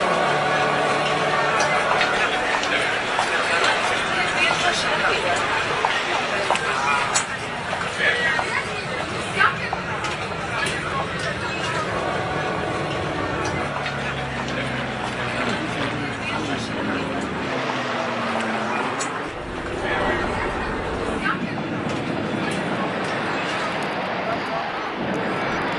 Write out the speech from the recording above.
(no speech)